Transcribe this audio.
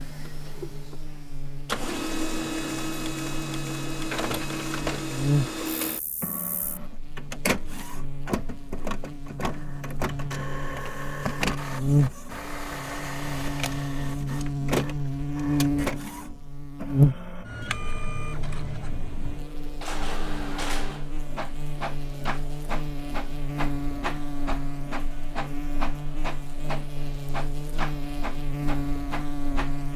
(no speech)